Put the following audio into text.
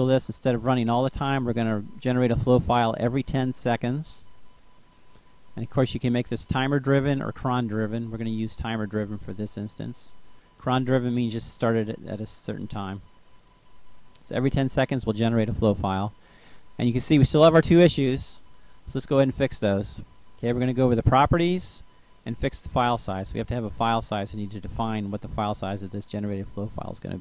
this, instead of running all the time, we're going to generate a flow file every 10 seconds. And of course you can make this timer driven or cron driven. We're going to use timer driven for this instance. Cron driven means just start it at a certain time. So every 10 seconds we'll generate a flow file. And you can see we still have our 2 issues. So let's go ahead and fix those. Okay, we're going to go over the properties and fix the file size. So we have to have a file size. We need to define what the file size of this generated flow file is going to be.